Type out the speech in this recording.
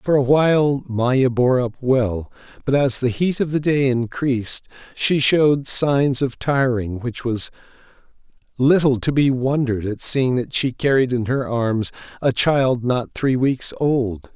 For a while Maya bore up well, but as the heat of the day increased, she showed signs of tiring, which was little to be wondered at, seeing that she carried in her arms a child not 3 weeks old.